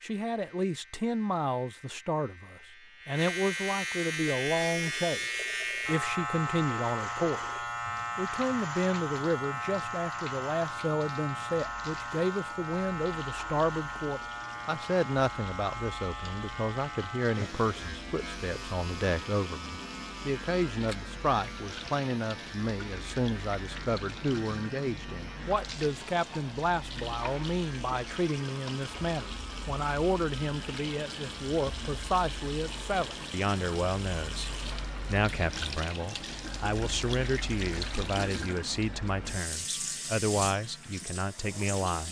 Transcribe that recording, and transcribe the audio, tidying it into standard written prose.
She had at least 10 miles the start of us, and it was likely to be a long chase if she continued on her course. We turned the bend of the river just after the last sail had been set, which gave us the wind over the starboard quarter. I said nothing about this opening because I could hear any person's footsteps on the deck over me. The occasion of the strike was plain enough to me as soon as I discovered who were engaged in it. What does Captain Blastblow mean by treating me in this manner, when I ordered him to be at this wharf precisely at 7? Yonder well knows. Now, Captain Bramble, I will surrender to you, provided you accede to my terms. Otherwise, you cannot take me alive.